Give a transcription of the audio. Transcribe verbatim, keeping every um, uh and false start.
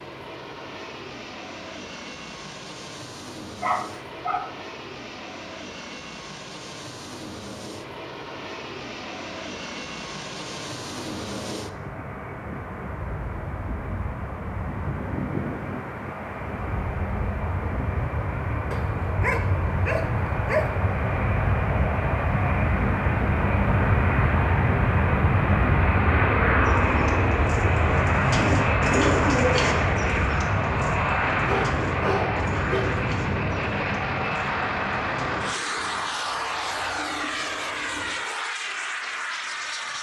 (no speech)